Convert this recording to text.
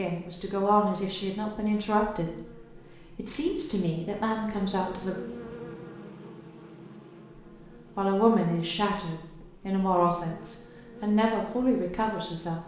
It was to go on as if she had not been interrupted. It seems to me that man comes out of a while a woman is shattered in a moral sense and never fully recovers herself